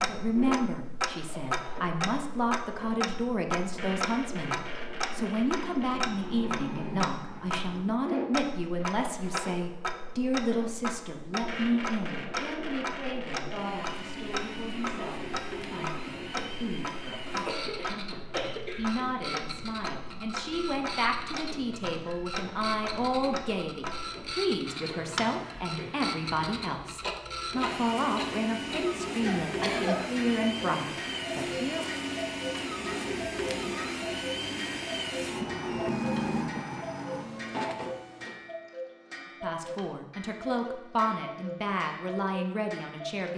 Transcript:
But remember, she said, I must lock the cottage door against those huntsmen. So when you come back in the evening and knock, I shall not admit you unless you say, Dear little sister, let me in. Anthony Craven thought out the story for himself. He nodded and smiled, and she went back to the tea table with an eye all gaiety, pleased with herself and everybody else. Not far off ran a pretty streamlet looking clear and bright, but here... Past 4, and her cloak, bonnet, and bag were lying ready on a chair